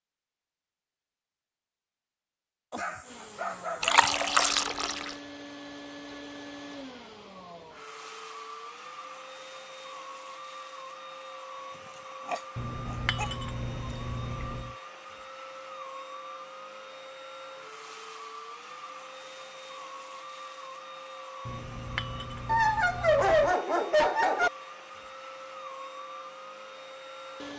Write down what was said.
(no speech)